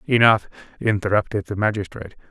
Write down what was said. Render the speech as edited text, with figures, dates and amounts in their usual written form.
Enough, interrupted the magistrate.